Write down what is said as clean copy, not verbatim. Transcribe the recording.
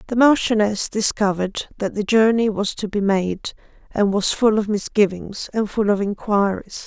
The Marchioness discovered that the journey was to be made and was full of misgivings and full of inquiries.